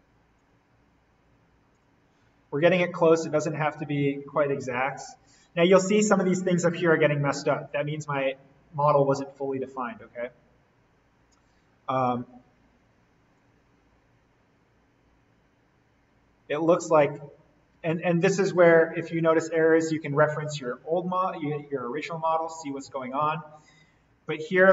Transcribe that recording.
We're getting it close. It doesn't have to be quite exact. Now you'll see some of these things up here are getting messed up. That means my model wasn't fully defined, okay? It looks like, and this is where if you notice errors, you can reference your old model, your original model, see what's going on. But here,